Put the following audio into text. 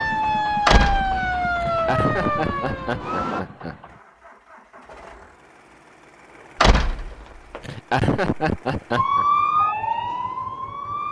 (no speech)